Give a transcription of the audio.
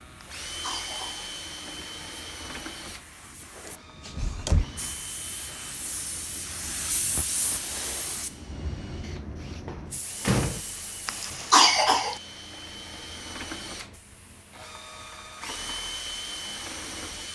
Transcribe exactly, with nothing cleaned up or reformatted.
(no speech)